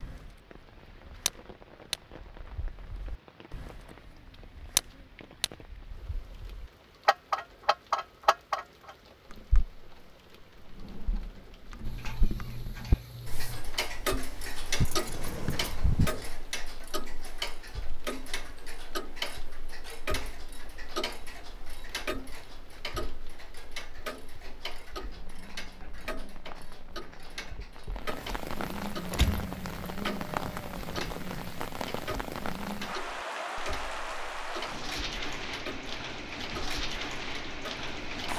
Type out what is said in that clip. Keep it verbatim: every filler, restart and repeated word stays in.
(no speech)